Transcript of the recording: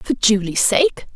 For Julie's sake.